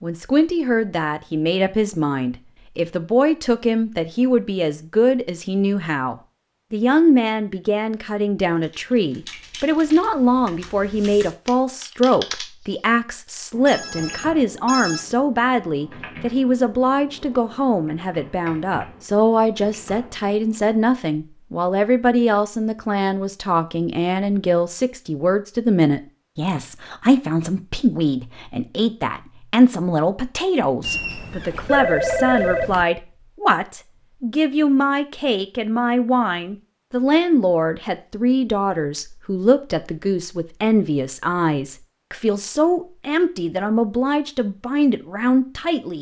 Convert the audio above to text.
When Squinty heard that, he made up his mind, if the boy took him, that he would be as good as he knew how. The young man began cutting down a tree, but it was not long before he made a false stroke. The axe slipped and cut his arm so badly that he was obliged to go home and have it bound up. So I just sat tight and said nothing, while everybody else in the clan was talking Ann and Gil 60 words to the minute. Yes, I found some pigweed and ate that, and some little potatoes. But the clever son replied, What? Give you my cake and my wine? The landlord had 3 daughters who looked at the goose with envious eyes. I feel so empty that I'm obliged to bind it round tightly,